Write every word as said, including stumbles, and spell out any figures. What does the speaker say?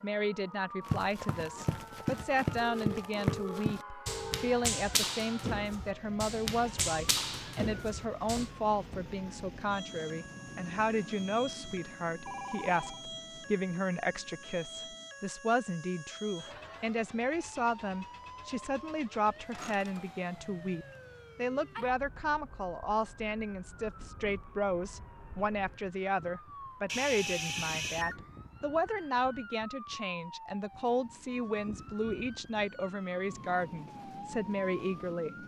Mary did not reply to this, but sat down and began to weep, feeling at the same time that her mother was right, and it was her own fault for being so contrary. "And how did you know, sweetheart?" he asked, giving her an extra kiss. This was indeed true, and as Mary saw them, she suddenly dropped her head and began to weep. They looked rather comical, all standing in stiff, straight rows, one after the other, but Mary didn't mind that. The weather now began to change, and the cold sea winds blew each night over Mary's garden, said Mary eagerly.